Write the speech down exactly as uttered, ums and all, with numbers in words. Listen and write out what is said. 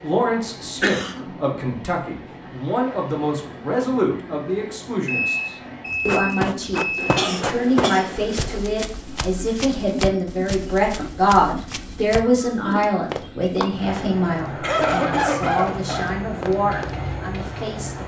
Lawrence Smith of Kentucky, one of the most resolute of the exclusionists. On my cheek and turning my face to it as if it had been the very breath of God. There was an island within half a mile, and I saw the shine of water on the face of